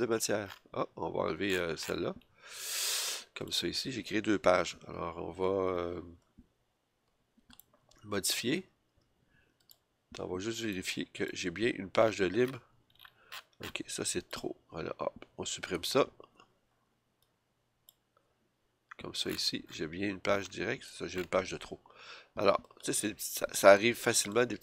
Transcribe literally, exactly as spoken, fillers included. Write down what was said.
de matière. Ah, on va enlever euh, celle-là. Comme ça ici, j'ai créé deux pages. Alors, on va euh, modifier. On va juste vérifier que j'ai bien une page de libre. Ok, ça c'est trop. Voilà, hop, on supprime ça. Comme ça ici, j'ai bien une page directe. Ça, j'ai une page de trop. Alors, ça, ça, ça arrive facilement, des